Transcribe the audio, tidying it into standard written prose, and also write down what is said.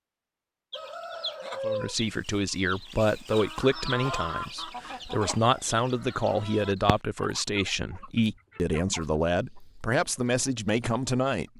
phone receiver to his ear, but though it clicked many times, there was not sound of the call he had adopted for his station. He did answer the lad. Perhaps the message may come tonight.